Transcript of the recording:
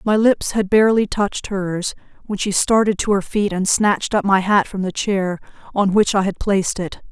My lips had barely touched hers when she started to her feet and snatched up my hat from the chair on which I had placed it.